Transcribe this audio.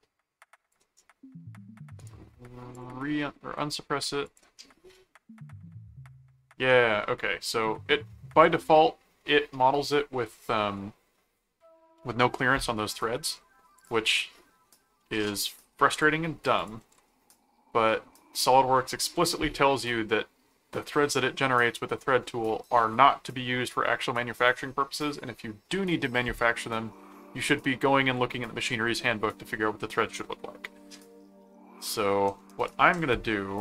Unsuppress it. Yeah, okay, so it, by default, it models it with no clearance on those threads, which is frustrating and dumb, but SolidWorks explicitly tells you that the threads that it generates with the thread tool are not to be used for actual manufacturing purposes, and if you do need to manufacture them, you should be going and looking at the machinery's handbook to figure out what the thread should look like. So what I'm going to do